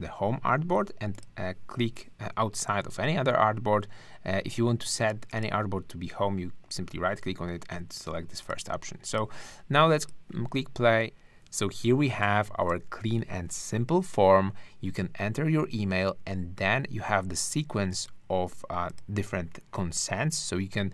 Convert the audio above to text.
the home artboard and click outside of any other artboard. If you want to set any artboard to be home, you simply right click on it and select this first option. So now let's click play. So here we have our clean and simple form. You can enter your email and then you have the sequence of different consents. So you can